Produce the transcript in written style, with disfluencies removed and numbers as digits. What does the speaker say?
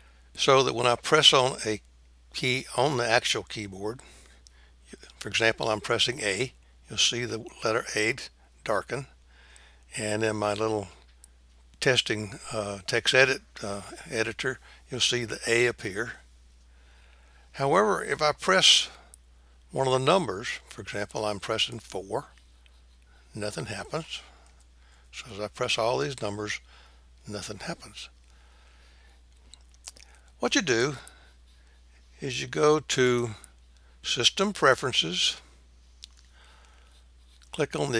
so that when I press on a key on the actual keyboard, for example, I'm pressing A, you'll see the letter A darken, and in my little testing text edit editor, you'll see the A appear. However, if I press one of the numbers, for example, I'm pressing 4, nothing happens. So as I press all these numbers, nothing happens. What you do is you go to System Preferences, click on the